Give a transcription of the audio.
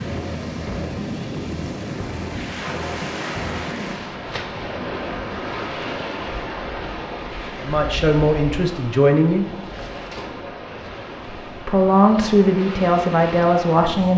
Might show more interest in joining you. Prolonged through the details of Idela's washing and